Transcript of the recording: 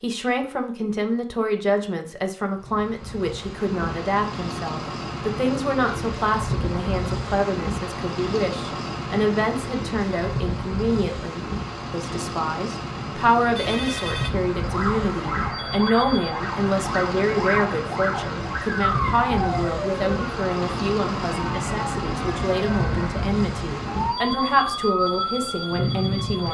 He shrank from condemnatory judgments as from a climate to which he could not adapt himself. But things were not so plastic in the hands of cleverness as could be wished, and events had turned out inconveniently, was despised. Power of any sort carried its immunity, and no man, unless by very rare good fortune, could mount high in the world without incurring a few unpleasant necessities which laid him open to enmity, and perhaps to a little hissing when enmity